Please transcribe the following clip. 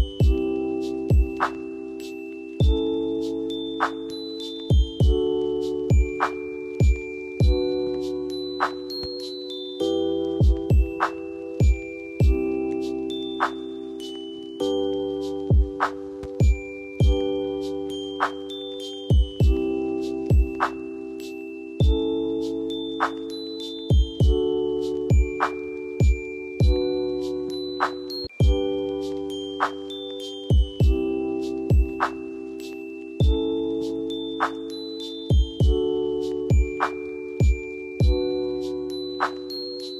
(no speech)